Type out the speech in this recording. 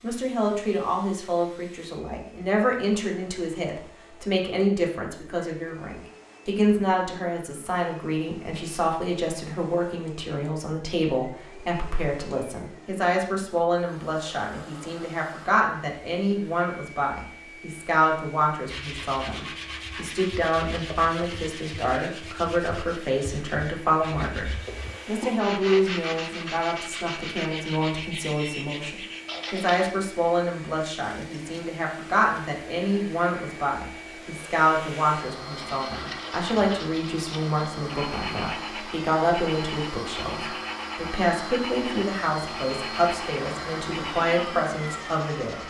Mr. Hill treated all his fellow creatures alike. It never entered into his head to make any difference because of your rank. Higgins nodded to her as a sign of greeting, and she softly adjusted her working materials on the table and prepared to listen. His eyes were swollen and bloodshot, and he seemed to have forgotten that any one was by. He scowled at the watchers when he saw them. He stooped down and fondly kissed his daughter, covered up her face, and turned to follow Margaret. Mr. Hill blew his nose and got up to snuff the candles in order to conceal his emotion. His eyes were swollen and bloodshot, and he seemed to have forgotten that any one was by. He scowled at the watchers when he saw them. I should like to read you some remarks in the book right now. He got up and went to his bookshelf. They passed quickly through the house place, upstairs, and into the quiet presence of the dead.